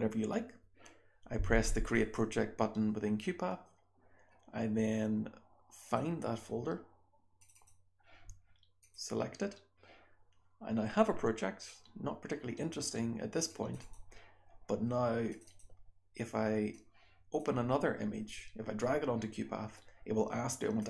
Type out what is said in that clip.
whatever you like. I press the Create Project button within QPath. I then find that folder, select it, and I have a project, not particularly interesting at this point, but now if I open another image, if I drag it onto QPath, it will ask, do I want